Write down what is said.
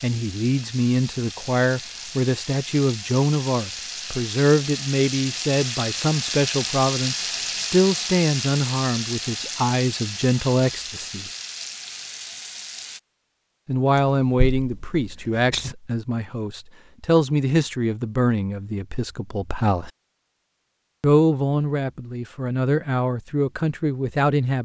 and he leads me into the choir where the statue of Joan of Arc, preserved it may be said by some special providence, still stands unharmed with its eyes of gentle ecstasy. And while I'm waiting, the priest who acts as my host tells me the history of the burning of the episcopal palace. Drove on rapidly for another hour through a country without inhabitants.